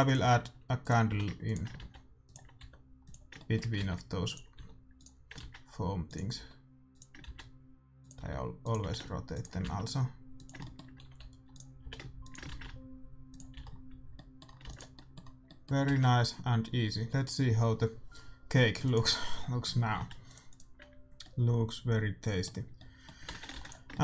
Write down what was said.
I will add a candle in between of those foam things. I always rotate them also. Very nice and easy. Let's see how the cake looks now. Looks very tasty.